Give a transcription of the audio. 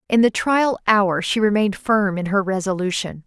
In the trial hour, she remained firm in her resolution.